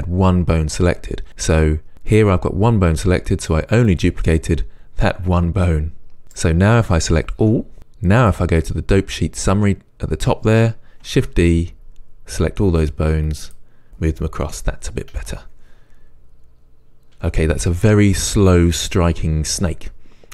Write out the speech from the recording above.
one bone selected. So here I've got one bone selected, so I only duplicated that one bone. So now if I select all, now if I go to the dope sheet summary at the top there, Shift D, select all those bones, move them across, that's a bit better. Okay, that's a very slow striking snake.